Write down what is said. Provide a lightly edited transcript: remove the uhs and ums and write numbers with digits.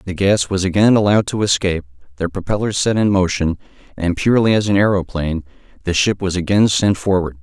The gas was again allowed to escape, their propellers set in motion, and purely as an aeroplane, the ship was again sent forward.